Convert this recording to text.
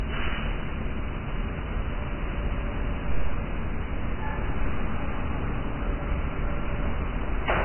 (no speech)